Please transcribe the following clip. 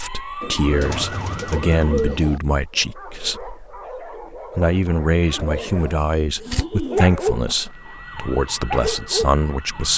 Tears again bedewed my cheeks, and I even raised my humid eyes with thankfulness towards the blessed sun which bestowed